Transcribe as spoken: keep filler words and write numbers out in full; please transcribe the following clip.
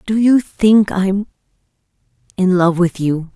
Do you think I'm in love with you?